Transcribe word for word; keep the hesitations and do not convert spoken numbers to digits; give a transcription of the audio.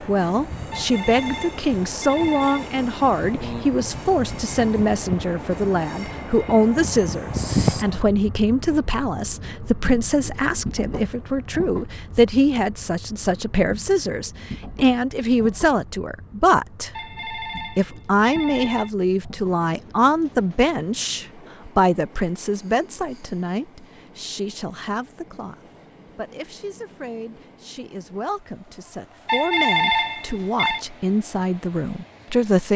Well, she begged the king so long and hard he was forced to send a messenger for the lad who owned the scissors, and when he came to the palace the princess asked him if it were true that he had such and such a pair of scissors, and if he would sell it to her. But if I may have leave to lie on the bench by the prince's bedside tonight, she shall have the cloth. But if she's afraid, she is welcome to set four men to watch inside the room. After the